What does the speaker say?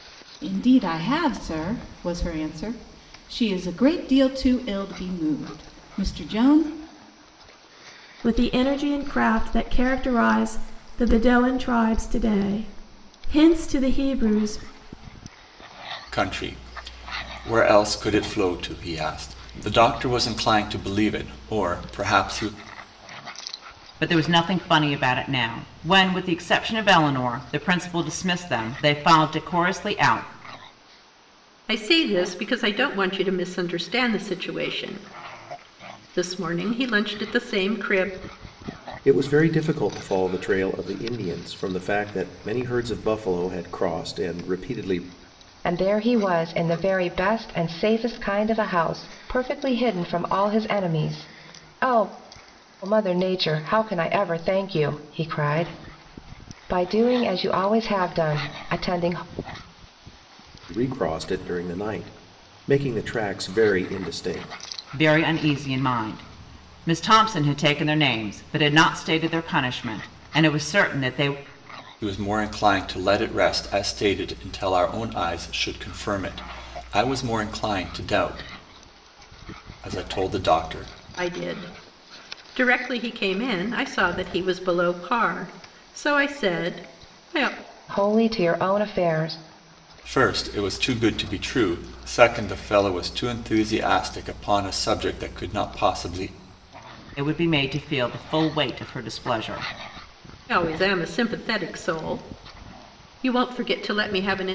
"Indeed I have, sir," was her answer. "She is a great deal too ill to be moved. Mr. Jones?" With the energy and craft that characterize the Bedouin tribes today, hence to the Hebrews country. Where else could it flow to, he asked. The doctor was inclined to believe it, or perhaps he... But there was nothing funny about it now. When, with the exception of Eleanor, the principal dismissed them, they filed decorously out. I say this because I don't want you to misunderstand the situation. This morning he lunched at the same crib. It was very difficult to follow the trail of the Indians from the fact that many herds of buffalo had crossed and repeatedly... And there he was in the very best and safest kind of a house, perfectly hidden from all his enemies. "Oh, Mother Nature, how can I ever thank you?" he cried. "By doing as you always have done, attending..." Recrossed it during the night, making the tracks very indistinct. Very uneasy in mind. Miss Thompson had taken their names, but had not stated their punishment, and it was certain that they... He was more inclined to let it rest as stated until our own eyes should confirm it. I was more inclined to doubt, as I told the doctor. I did. Directly he came in, I saw that he was below par. So I said, "Well..." "Wholly to your own affairs." First, it was too good to be true. Second, the fellow was too enthusiastic upon a subject that could not possibly... It would be made to feel the full weight of her displeasure. "I always am a sympathetic soul. You won't forget to let me have an